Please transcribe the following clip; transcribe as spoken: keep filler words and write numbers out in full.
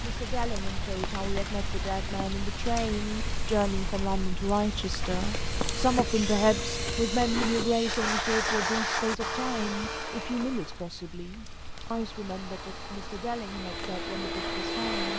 Mister Delling inquired how we had met the dead man in the train, journeying from London to Leicester. Some of them, perhaps, with men whom you raised only for a brief space of time, a few minutes possibly. I remembered that Mister Delling had said when the book was found.